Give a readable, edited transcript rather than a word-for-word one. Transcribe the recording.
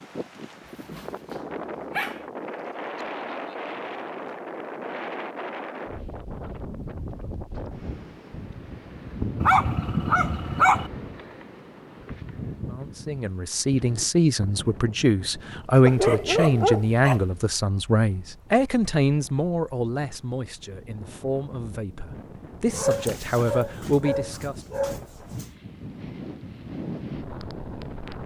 Advancing and receding seasons would produce owing to the change in the angle of the sun's rays. Air contains more or less moisture in the form of vapour. This subject, however, will be discussed.